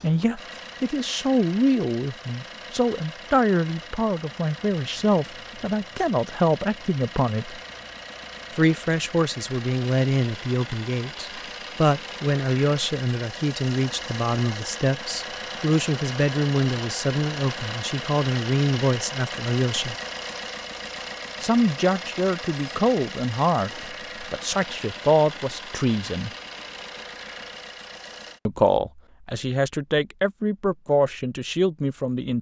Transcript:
And yet, it is so real with me, so entirely part of my very self, that I cannot help acting upon it. 3 fresh horses were being led in at the open gate, but when Alyosha and Rakitin reached the bottom of the steps, Grushenka's bedroom window was suddenly open, and she called in a ringing voice after Alyosha. Some judge her to be cold and hard, but such a thought was treason. To call, as he has to take every precaution to shield me from the